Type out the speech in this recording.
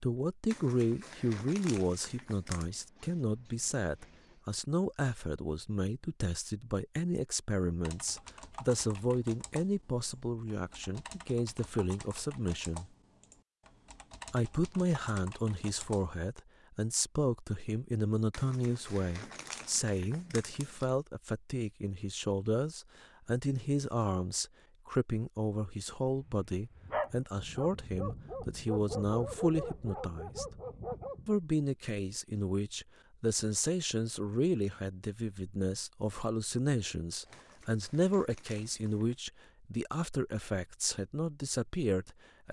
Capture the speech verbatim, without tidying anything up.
To what degree he really was hypnotized cannot be said, as no effort was made to test it by any experiments, thus avoiding any possible reaction against the feeling of submission. I put my hand on his forehead and spoke to him in a monotonous way, saying that he felt a fatigue in his shoulders and in his arms, creeping over his whole body, and assured him that he was now fully hypnotized. Never been a case in which the sensations really had the vividness of hallucinations, and never a case in which the after effects had not disappeared